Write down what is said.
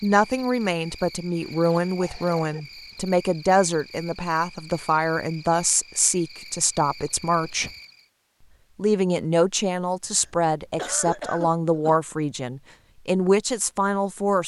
Nothing remained but to meet ruin with ruin, to make a desert in the path of the fire and thus seek to stop its march, leaving it no channel to spread except along the wharf region, in which its final force